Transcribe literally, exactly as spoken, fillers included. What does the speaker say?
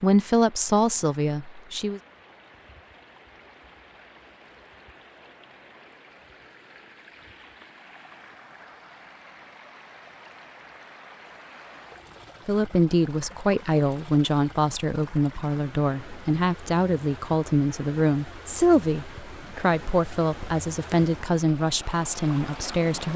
When Philip saw Sylvia, she was Philip indeed was quite idle when John Foster opened the parlour door, and half-doubtedly called him into the room. "Sylvie!" cried poor Philip, as his offended cousin rushed past him and upstairs to